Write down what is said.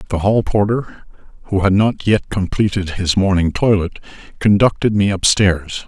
The hall porter, who had not yet completed his morning toilet, conducted me upstairs.